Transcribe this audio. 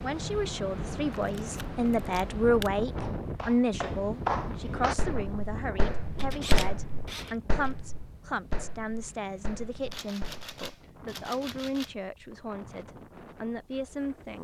When she was sure the 3 boys in the bed were awake and miserable, she crossed the room with a hurried, heavy tread and clumped down the stairs into the kitchen. That the old ruined church was haunted, and that fearsome thing